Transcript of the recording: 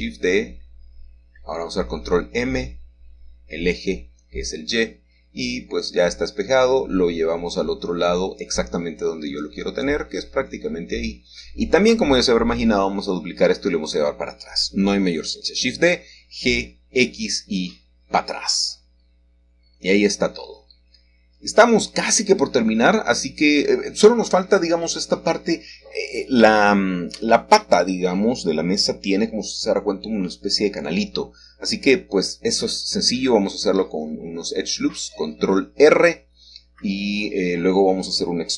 Shift D, ahora vamos a usar Control M, el eje que es el Y, y pues ya está espejado, lo llevamos al otro lado exactamente donde yo lo quiero tener, que es prácticamente ahí. Y también, como ya se habrá imaginado, vamos a duplicar esto y lo vamos a llevar para atrás. No hay mayor ciencia. Shift D, G, X y para atrás. Y ahí está todo. Estamos casi que por terminar, así que solo nos falta, digamos, esta parte, la pata, digamos, de la mesa tiene, como se dará cuenta, una especie de canalito. Así que, pues, eso es sencillo, vamos a hacerlo con unos edge loops, Control R, y luego vamos a hacer un